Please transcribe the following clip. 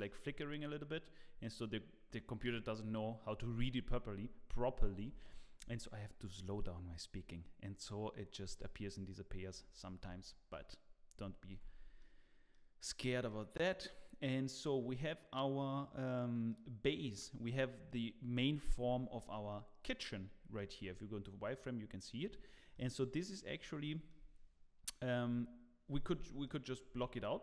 like flickering a little bit, and so the computer doesn't know how to read it properly, and so I have to slow down my speaking, and so it just appears and disappears sometimes, but don't be scared about that. And so we have our base, we have the main form of our kitchen right here. If you go into wireframe, you can see it. And so this is actually we could just block it out